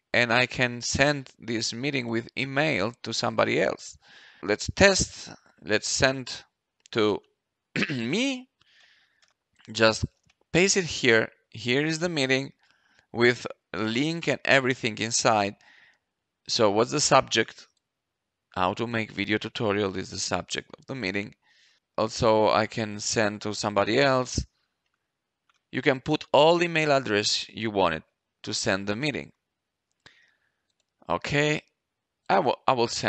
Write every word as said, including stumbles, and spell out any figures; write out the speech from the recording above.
and I can send this meeting with email to somebody else. Let's test. Let's send to me. Just paste it here. Here is the meeting with a link and everything inside. So what's the subject? How to make video tutorial is the subject of the meeting. Also, I can send to somebody else. You can put all email address you wanted to send the meeting. Okay, I will, I will send